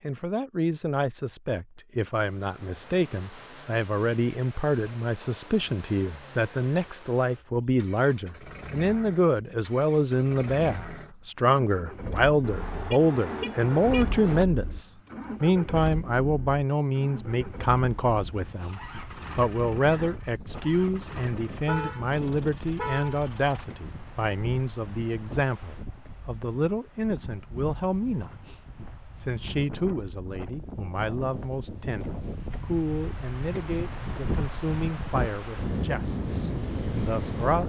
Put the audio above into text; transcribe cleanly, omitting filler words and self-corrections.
And for that reason I suspect, if I am not mistaken, I have already imparted my suspicion to you, that the next life will be larger, and in the good as well as in the bad, stronger, wilder, bolder, and more tremendous. Meantime, I will by no means make common cause with them, but will rather excuse and defend my liberty and audacity by means of the example of the little innocent Wilhelmina, since she too is a lady whom I love most tenderly, cool and mitigate the consuming fire with jests, and thus cross